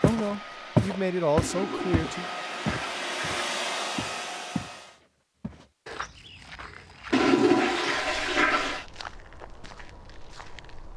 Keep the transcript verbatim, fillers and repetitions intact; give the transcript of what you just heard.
Oh no, you've made it all so clear to...